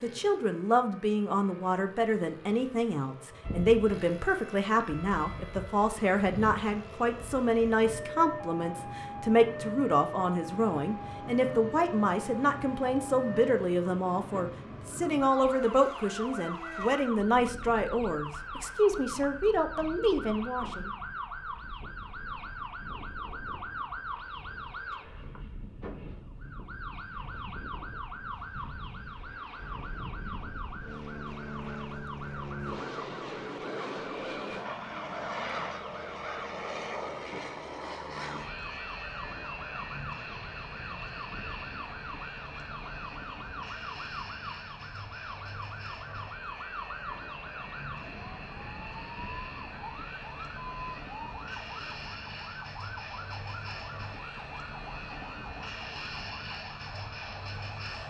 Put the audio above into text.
The children loved being on the water better than anything else, and they would have been perfectly happy now if the false hare had not had quite so many nice compliments to make to Rudolph on his rowing, and if the white mice had not complained so bitterly of them all for sitting all over the boat cushions and wetting the nice dry oars. Excuse me, sir, we don't believe in washing.